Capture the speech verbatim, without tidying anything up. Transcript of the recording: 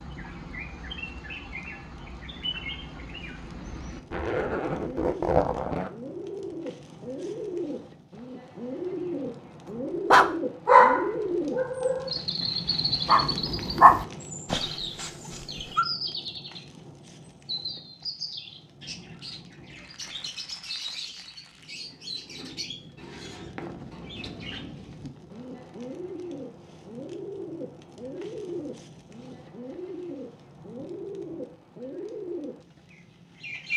(no speech)